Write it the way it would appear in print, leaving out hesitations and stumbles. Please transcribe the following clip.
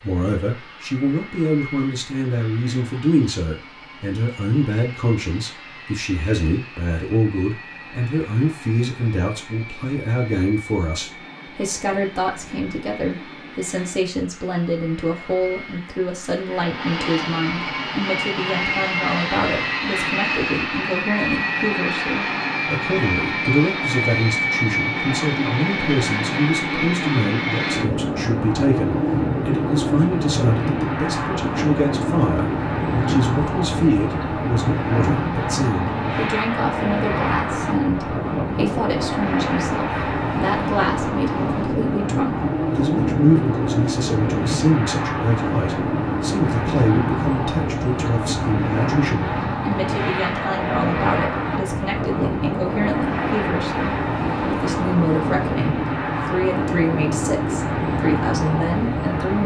Moreover, she will not be able to understand our reason for doing so, and her own bad conscience, if she has any, bad or good, and her own fears and doubts will play our game for us. His scattered thoughts came together. His sensations blended into a whole and threw a sudden light into his mind, and Mitchell began telling her all about it, disconnectedly, incoherently, feverishly. Accordingly, the directors of that institution consulted many persons who were supposed to know what steps should be taken, and it was finally decided that the best protection against fire, which is what was feared, was not water but sound. He drank off another glass, and he thought it strange himself. That glass made him completely drunk. As much movement was necessary to ascend such a great height, some of the clay would become attached to its rough skin by attrition. And Mitty began telling her all about it, disconnectedly, incoherently, feverishly. With this new mode of reckoning, 3 and 3 made 6, 3,000 men and 3